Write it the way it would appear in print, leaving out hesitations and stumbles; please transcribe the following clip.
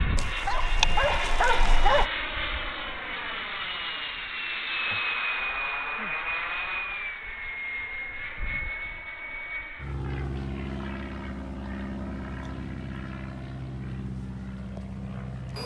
(no speech)